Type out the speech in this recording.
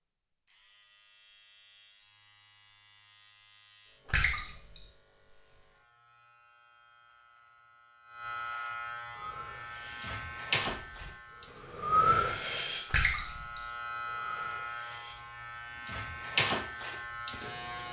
(no speech)